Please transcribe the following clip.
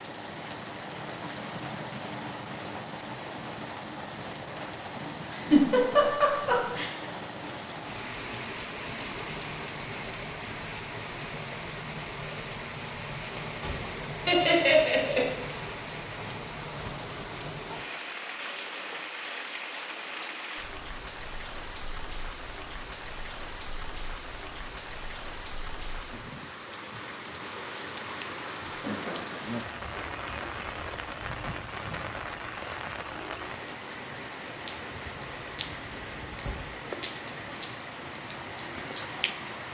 (no speech)